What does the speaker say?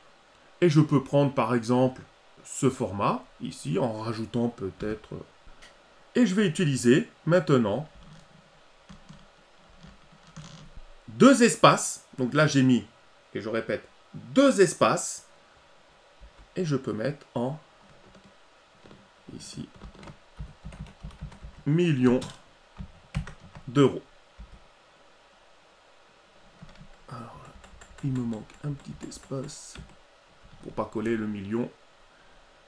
Et je peux prendre par exemple ce format, ici, en rajoutant peut-être... Et je vais utiliser maintenant 2 espaces. Donc là j'ai mis, et je répète, 2 espaces. Et je peux mettre en, ici, millions d'euros. Alors, il me manque un petit espace pour pas coller le million.